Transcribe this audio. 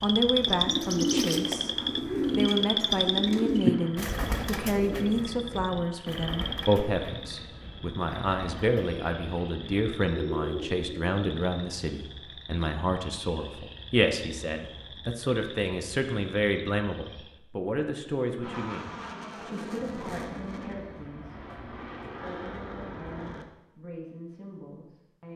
On their way back from the chase, they were met by Lemnian maidens who carried wreaths of flowers for them. O heavens, with my eyes verily I behold a dear friend of mine chased round and round the city, and my heart is sorrowful. Yes, he said, that sort of thing is certainly very blamable. But what are the stories which you mean? She stood apart from Heracles, brazen symbols.